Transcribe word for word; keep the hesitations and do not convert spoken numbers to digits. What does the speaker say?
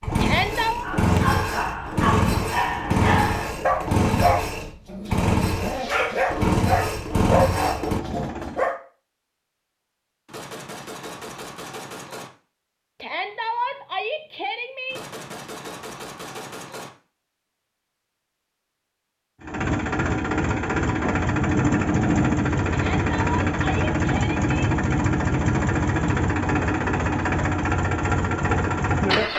(no speech)